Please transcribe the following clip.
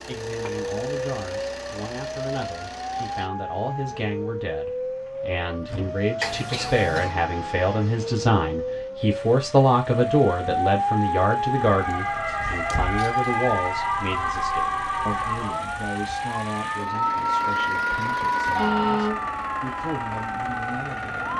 Examining all the jars, one after another, he found that all his gang were dead, and, enraged to despair at having failed in his design, he forced the lock of a door that led from the yard to the garden, and climbing over the walls, made his escape. Okay, very small out was especially painted. You told me